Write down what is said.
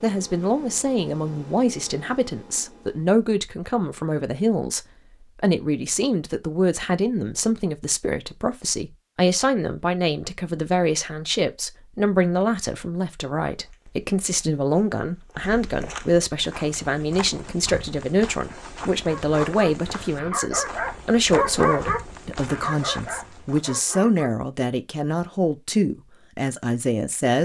There has been long a saying among the wisest inhabitants that no good can come from over the hills, and it really seemed that the words had in them something of the spirit of prophecy. I assigned them by name to cover the various hand ships, numbering the latter from left to right. It consisted of a long gun, a handgun, with a special case of ammunition constructed of inertron, which made the load weigh but a few ounces, and a short sword of the conscience, which is so narrow that it cannot hold two, as Isaiah says,